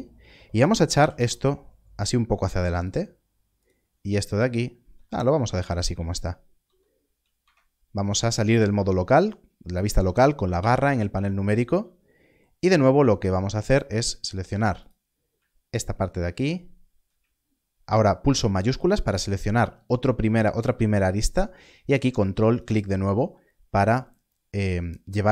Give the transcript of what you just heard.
Y vamos a echar esto así un poco hacia adelante. Y esto de aquí, lo vamos a dejar así como está. Vamos a salir del modo local, la vista local, con la barra en el panel numérico. Y de nuevo lo que vamos a hacer es seleccionar esta parte de aquí. Ahora pulso mayúsculas para seleccionar otra primera arista. Y aquí control, clic de nuevo para llevar